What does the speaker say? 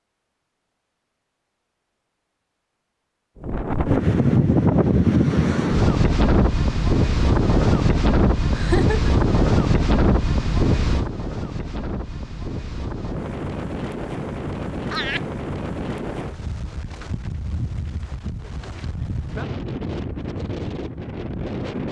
(no speech)